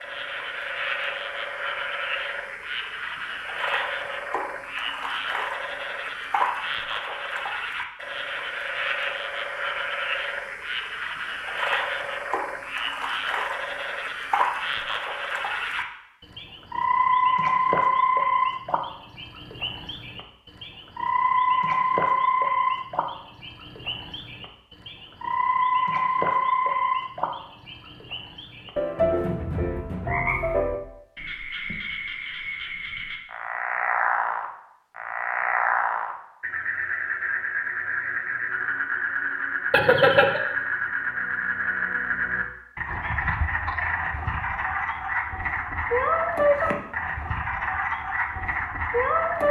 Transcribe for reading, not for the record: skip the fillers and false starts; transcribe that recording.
(no speech)